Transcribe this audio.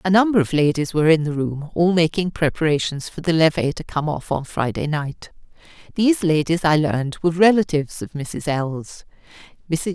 A number of ladies were in the room, all making preparations for the levee to come off on Friday night. These ladies, I learned, were relatives of Mrs. L's. Mrs.